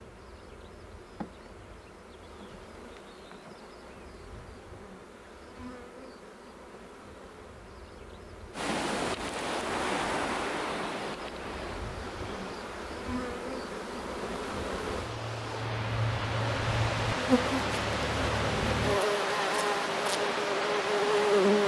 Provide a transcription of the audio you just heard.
(no speech)